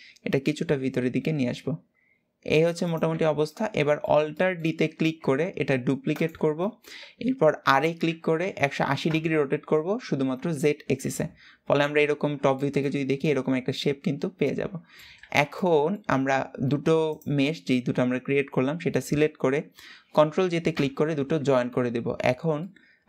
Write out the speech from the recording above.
এটা কিছুটা ভিতরের দিকে নিয়ে আসবো। এই হচ্ছে মোটামুটি অবস্থা। এবার অল্টার ডিতে ক্লিক করে এটা ডুপ্লিকেট করব, এরপর আরে ক্লিক করে 180 ডিগ্রি রোটেট করব শুধুমাত্র জেড এক্সিসে। ফলে আমরা এরকম টপ ভিউ থেকে যদি দেখি এরকম একটা শেপ কিন্তু পেয়ে যাব। এখন আমরা দুটো মেশ যেই দুটো আমরা ক্রিয়েট করলাম সেটা সিলেক্ট করে কন্ট্রোল জেতে ক্লিক করে দুটো জয়েন করে দেব। এখন